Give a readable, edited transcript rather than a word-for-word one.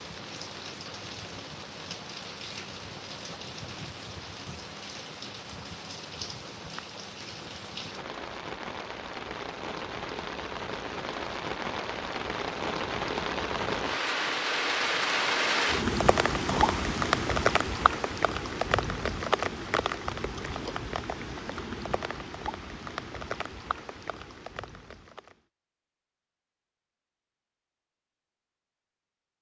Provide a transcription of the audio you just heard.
(no speech)